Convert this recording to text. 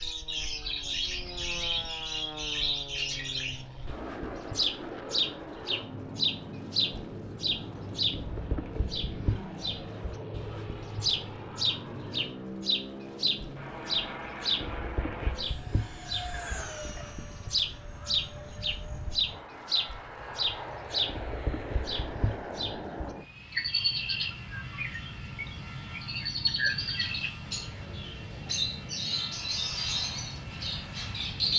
(no speech)